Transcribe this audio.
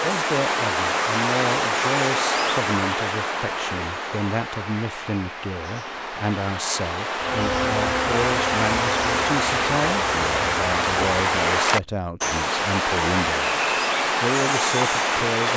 Was there ever a more joyous covenant of affection than that of Mifflin McGill and ourself in our boyish manuscripting society, about the way that was set out in its ample windows? They were the sort of toys